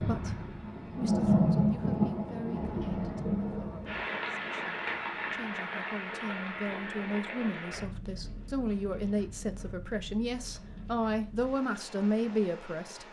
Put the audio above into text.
But, Mr. Thornton, you have been very kind to my father, said she, changing her whole tone and bearing to a most womanly softness. It's only your innate sense of oppression. Yes, I, though a master, may be oppressed.